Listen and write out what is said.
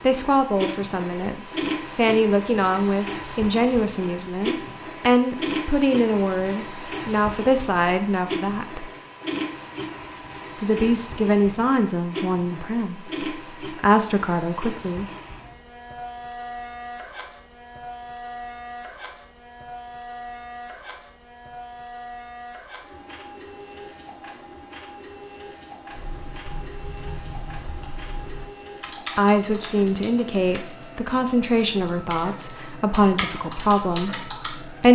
They squabbled for some minutes, Fanny looking on with ingenuous amusement, and putting in a word, now for this side, now for that. Did the beast give any signs of wanting to prance? Asked Ricardo quickly. Eyes which seemed to indicate the concentration of her thoughts upon a difficult problem.